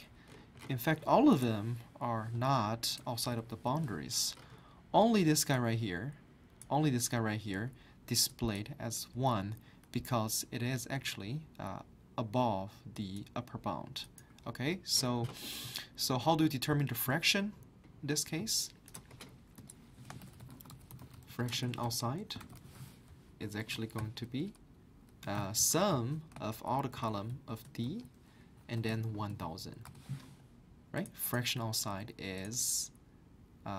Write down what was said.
In fact, all of them are not outside of the boundaries. Only this guy right here, displayed as 1 because it is actually above the upper bound. Okay, so how do you determine the fraction in this case? Fraction outside is actually going to be sum of all the column of D and then 1000. Right? Fraction outside is